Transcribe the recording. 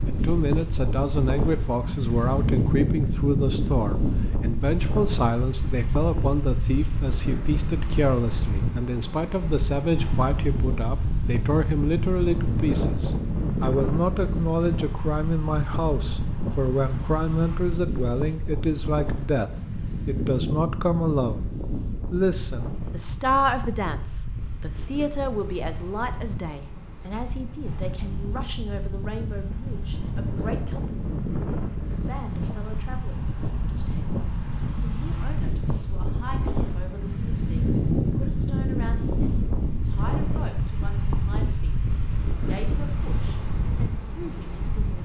In 2 minutes a dozen angry foxes were out and creeping through the store. In vengeful silence they fell upon the thief as he feasted carelessly, and in spite of the savage fight he put up, they tore him literally to pieces. I will not acknowledge a crime in my house, for when crime enters a dwelling it is like death. It does not come alone. Listen. The star of the dance. The theatre will be as light as day. And as he did, there came rushing over the Rainbow Bridge a great company, a band of fellow travellers. Each take notes. His new owner took him to a high cliff overlooking the sea, put a stone around his neck, tied a rope to one of his hind feet, gave him a push, and threw him into the water.